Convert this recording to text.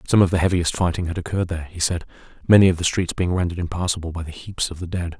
Some of the heaviest fighting had occurred there, he said, many of the streets being rendered impassable by the heaps of the dead.